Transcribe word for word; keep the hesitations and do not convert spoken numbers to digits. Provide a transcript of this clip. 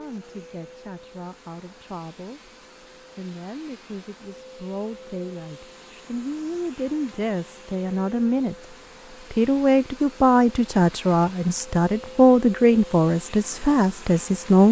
fun to get Chatra out of trouble. And then, because it was broad daylight, and he really didn't dare stay another minute, Peter waved goodbye to Chatra and started for the Green Forest as fast as his long